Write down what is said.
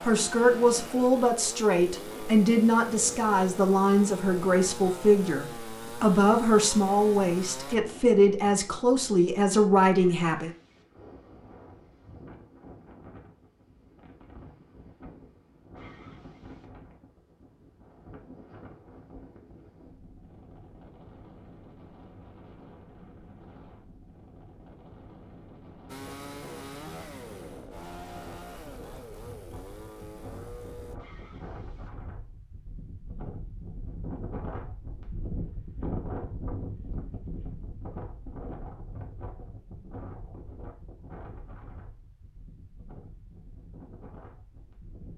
Her skirt was full but straight, and did not disguise the lines of her graceful figure. Above her small waist, it fitted as closely as a riding habit.